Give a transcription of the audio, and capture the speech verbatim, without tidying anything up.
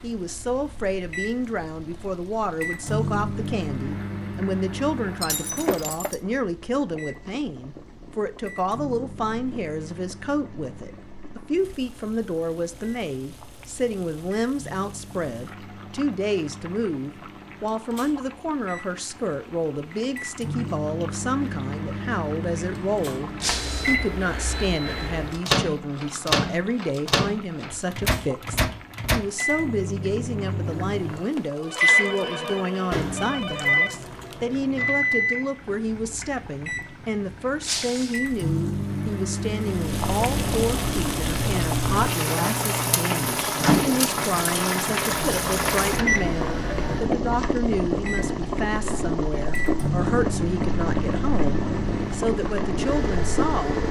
He was so afraid of being drowned before the water would soak off the candy, and when the children tried to pull it off, it nearly killed him with pain, for it took all the little fine hairs of his coat with it. A few feet from the door was the maid, sitting with limbs outspread, too dazed to move, while from under the corner of her skirt rolled a big sticky ball of some kind that howled as it rolled. He could not stand it to have these children he saw every day find him in such a fix. He was so busy gazing up at the lighted windows to see what was going on inside the house that he neglected to look where he was stepping, and the first thing he knew, he was standing with all four feet in a pan of hot molasses candy. He was crying in such a pitiful, frightened manner that the doctor knew he must be fast somewhere or hurt so he could not get home, so that what the children saw